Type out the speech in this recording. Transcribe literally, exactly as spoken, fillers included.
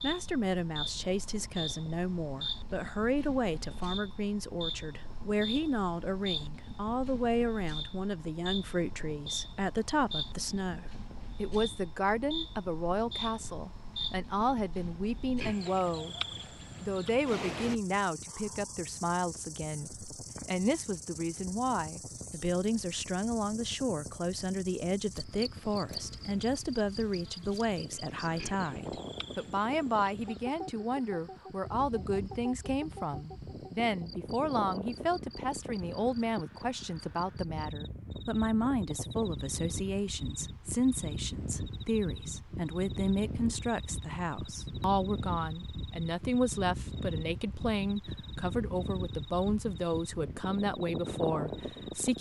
Master Meadow Mouse chased his cousin no more, but hurried away to Farmer Green's orchard, where he gnawed a ring all the way around one of the young fruit trees at the top of the snow. It was the garden of a royal castle, and all had been weeping and woe, though they were beginning now to pick up their smiles again. And this was the reason why. The buildings are strung along the shore close under the edge of the thick forest and just above the reach of the waves at high tide. But by and by he began to wonder where all the good things came from. Then, before long, he fell to pestering the old man with questions about the matter. But my mind is full of associations, sensations, theories, and with them it constructs the house. All were gone, and nothing was left but a naked plain covered over with the bones of those who had come that way before, seeking